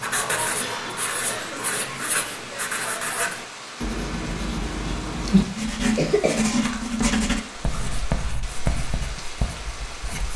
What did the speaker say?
(no speech)